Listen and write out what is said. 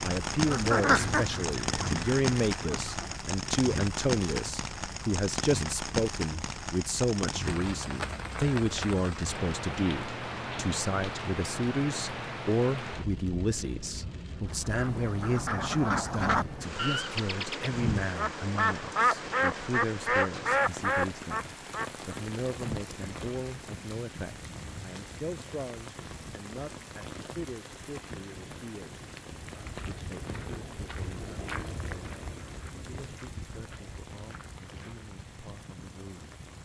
I appeal more especially to Eurymachus and to Antonius, who has just spoken with so much reason. Say which you are disposed to do, to side with the suitors or with Ulysses. Would stand where he is and shoot him down, till he has killed every man among us, and through their spears as he hates me. But Minerva makes them all of no effect. I am still strong, and not as the suitors quickly reveal, which they include people in our lives. He was searching for arms and feeling far from the room.